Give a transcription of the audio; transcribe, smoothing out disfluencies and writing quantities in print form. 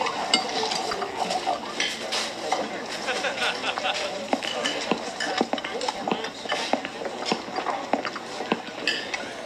(no speech)